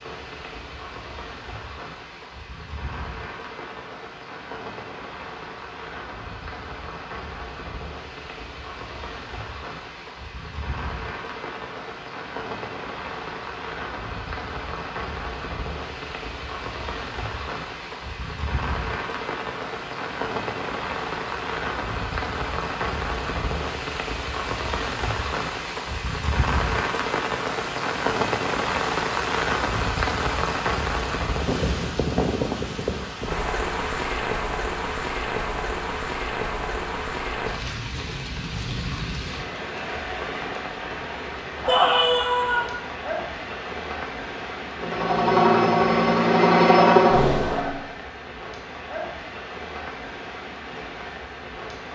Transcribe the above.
(no speech)